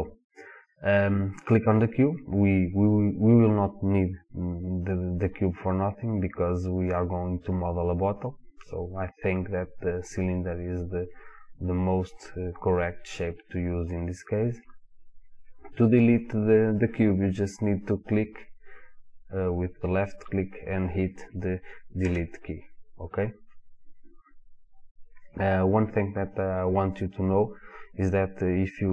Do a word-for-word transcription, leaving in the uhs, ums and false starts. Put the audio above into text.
Um, click on the cube. We, we, we will not need the, the cube for nothing because we are going to model a bottle. So I think that the cylinder is the, the most uh, correct shape to use in this case. To delete the, the cube, you just need to click uh, with the left click and hit the delete key. Okay. Uh, one thing that uh, I want you to know is that uh, if you